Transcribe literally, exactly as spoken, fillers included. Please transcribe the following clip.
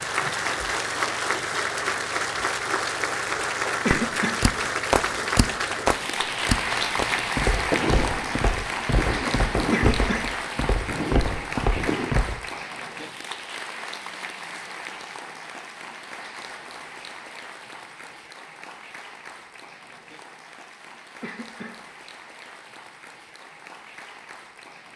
(no speech)